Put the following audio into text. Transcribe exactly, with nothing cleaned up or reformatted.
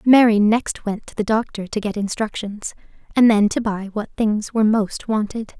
Mary next went to the doctor to get instructions, and then to buy what things were most wanted.